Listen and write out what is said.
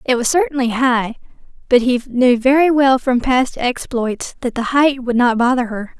It was certainly high, but he knew very well from past exploits that the height would not bother her.